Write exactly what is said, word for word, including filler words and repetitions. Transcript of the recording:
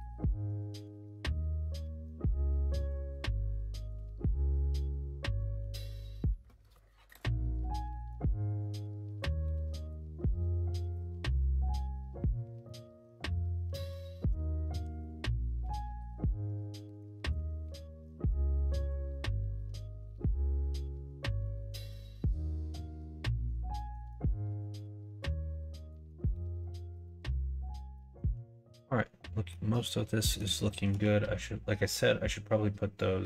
All right, look, most of this is looking good. I should, like I said, I should probably put those